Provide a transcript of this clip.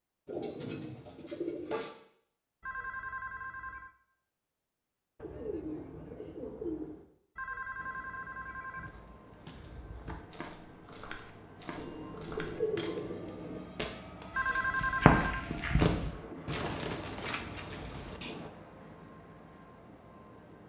(no speech)